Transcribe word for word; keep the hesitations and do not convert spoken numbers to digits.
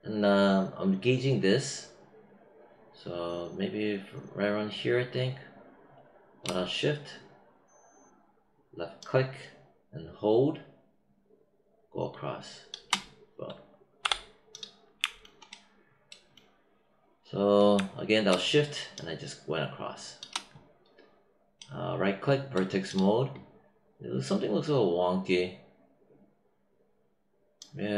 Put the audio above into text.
and uh, I'm gauging this, so maybe right around here I think. But I'll shift, left click and hold, go across. Boom. So again, I'll shift and I just went across. Uh, right click, vertex mode. It looks, something looks a little wonky. Yeah.